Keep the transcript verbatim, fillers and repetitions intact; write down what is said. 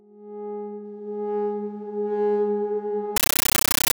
(no speech)